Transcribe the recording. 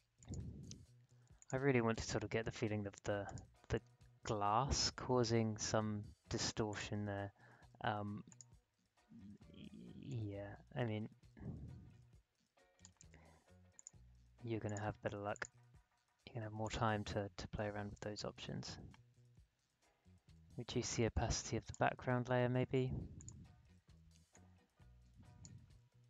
I really want to sort of get the feeling of the glass causing some distortion there. Yeah, I mean, you're going to have better luck. You're going to have more time to play around with those options. Reduce the opacity of the background layer maybe.